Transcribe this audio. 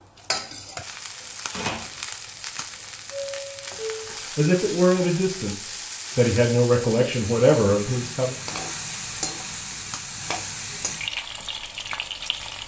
as if it were at a distance, that he had no recollection whatever of his coming.